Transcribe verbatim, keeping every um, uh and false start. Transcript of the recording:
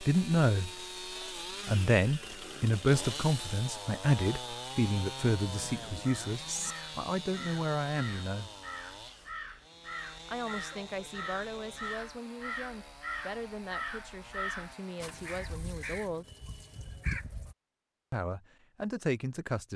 didn't know. And then, in a burst of confidence, I added, feeling that further deceit was useless, I, I don't know where I am, you know. I almost think I see Bardo as he was when he was young. Better than that picture shows him to me as he was when he was old. Power and to take into custody.